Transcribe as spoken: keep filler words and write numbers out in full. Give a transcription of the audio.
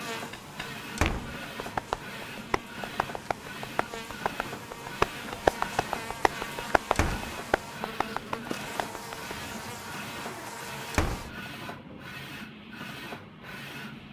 (no speech)